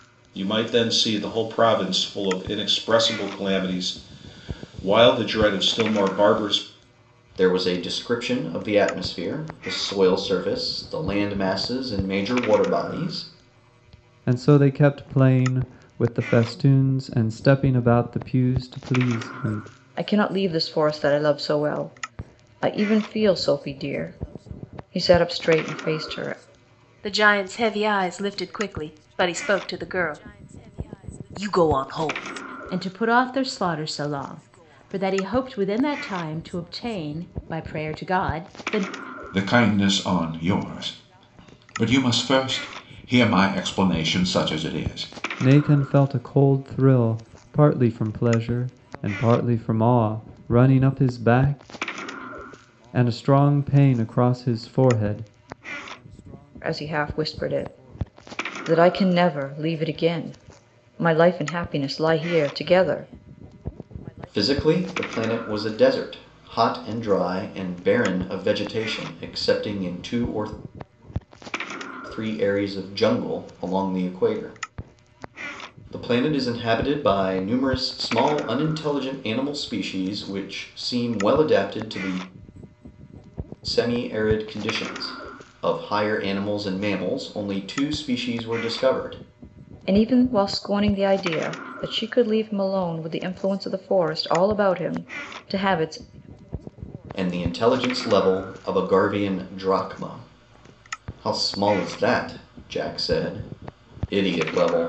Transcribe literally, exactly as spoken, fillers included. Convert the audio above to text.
You might then see the whole province full of inexpressible calamities, while the dread of still more barbarous. There was a description of the atmosphere, the soil surface, the land masses, and major water bodies. And so they kept playing with the festoons and stepping about the pews to please me. I cannot leave this forest that I love so well. I even feel Sophie dear. He sat up straight and faced her. The giant's heavy eyes lifted quickly, but he spoke to the girl. You go on home. And to put off their slaughter so long, for that he hoped within that time to obtain, by prayer to God, the, the kindness on yours. But you must first hear my explanation, such as it is. Nathan felt a cold thrill, partly from pleasure and partly from awe, running up his back, and a strong pain across his forehead. As he half whispered it, that I can never leave it again. My life and happiness lie here together. Physically, the planet was a desert, hot and dry and barren of vegetation, excepting in two or th- three areas of jungle along the equator. The planet is inhabited by numerous small, unintelligent animal species which seem well adapted to the semi-arid conditions. Of higher animals and mammals, only two species were discovered. And even while scorning the idea that she could leave him alone with the influence of the forest all about him, to have its and the intelligence level of a Garvian drachma. How small is that? Jack said. Idiot level.